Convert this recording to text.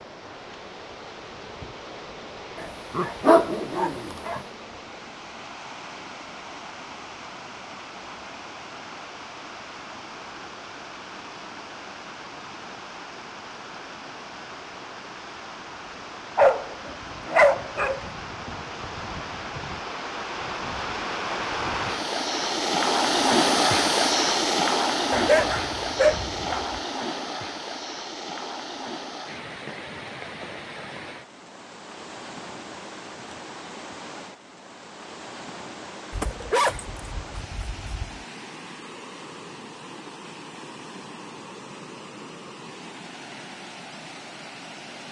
(no speech)